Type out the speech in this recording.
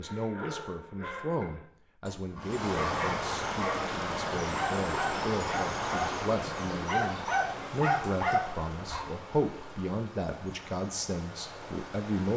was no whisper from the throne, as when Gabriel once stooped to this very earth that is blessed among men, no breath of promise or hope beyond that which God sends through every moment